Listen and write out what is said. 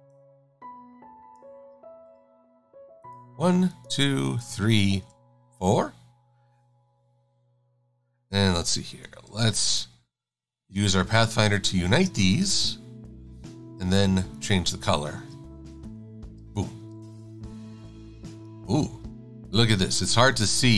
1, 2, 3, 4. And let's see here. Let's use our Pathfinder to unite these and then change the color. Ooh. Ooh. Look at this. It's hard to see